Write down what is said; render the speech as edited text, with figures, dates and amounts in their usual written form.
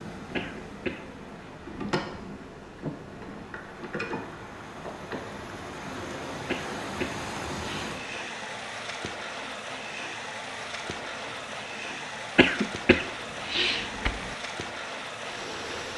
(no speech)